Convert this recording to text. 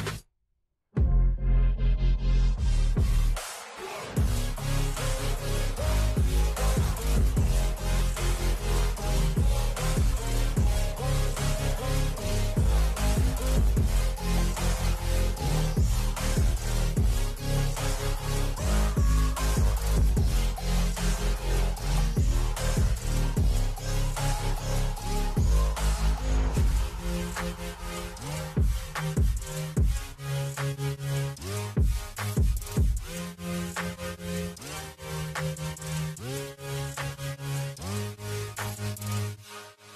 (no speech)